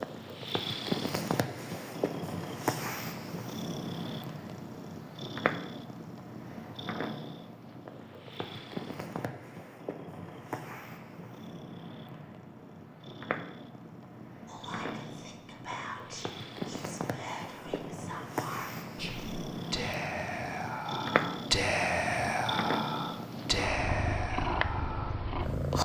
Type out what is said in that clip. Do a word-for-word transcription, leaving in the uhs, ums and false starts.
Dare, dare, dare.